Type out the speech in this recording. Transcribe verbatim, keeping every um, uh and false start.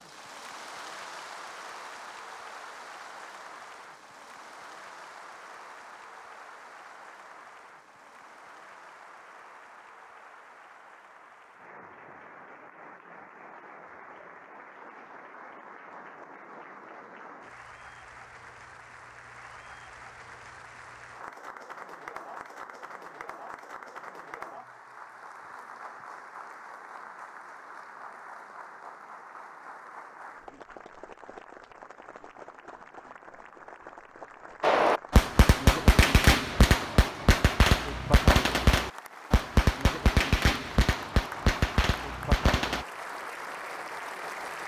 (no speech)